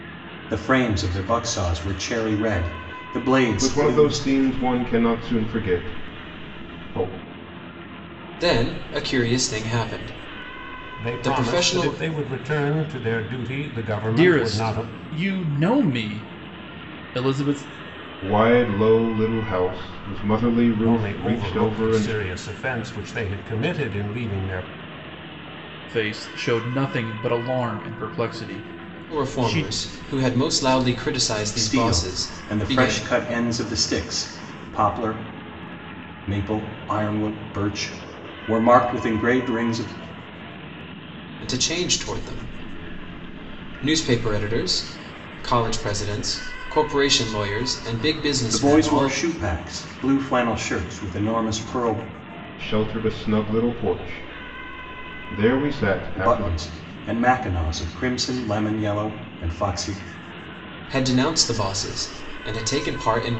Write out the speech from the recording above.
The frames of the bucksaws were cherry red. The blades... With one of those themes one cannot soon forget. Hope. Then, a curious thing happened. They promised that if they would return to their duty, the government would not... You know me. Elizabeth... Wide, low little house, whose motherly roof reached over and... serious offense which they had committed in leaving their... face showed nothing but alarm and perplexity. Reformers, who had most loudly criticized these bosses, and the fresh-cut ends of the sticks, poplar, maple, ironwood, birch, were marked with engraved rings of... to change toward them. Newspaper editors, college presidents, corporation lawyers, and big businessmen... The boys wore shoe packs, blue flannel shirts with enormous pearl... sheltered a snug little porch. There we sat, buttons, and mackinaws of crimson, lemon, yellow, and foxy... had denounced the bosses, and had taken part in...